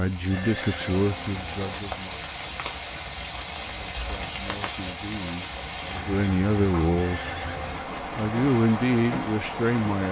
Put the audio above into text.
Judah Couture to any other wolves. I do indeed restrain my